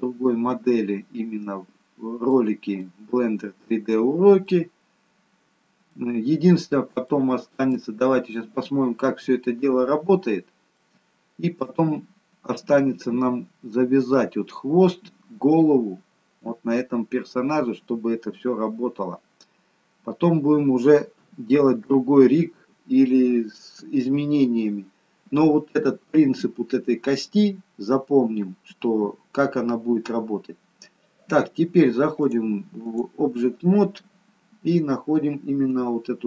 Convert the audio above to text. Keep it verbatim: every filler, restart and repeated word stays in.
другой модели именно в ролике Blender три дэ уроки. Единственное, потом останется, давайте сейчас посмотрим, как все это дело работает. И потом останется нам завязать вот хвост, голову вот на этом персонаже, чтобы это все работало. Потом будем уже делать другой риг или с изменениями. Но вот этот принцип вот этой кости запомним, что как она будет работать. Так, теперь заходим в Object Mode и находим именно вот эту